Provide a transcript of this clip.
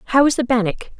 How is the bannock?